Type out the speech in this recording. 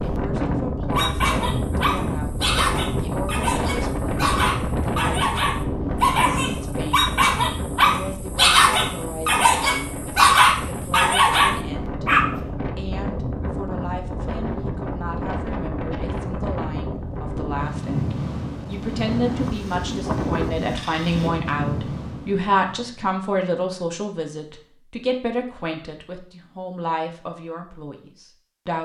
First of applause to the house. The orchestra was playing. The violins band was the horizon. The play at an end. And for the life of him, he could not have remembered a single line of the last act. You pretended to be much disappointed at finding going out. You had just come for a little social visit to get better acquainted with the home life of your employees.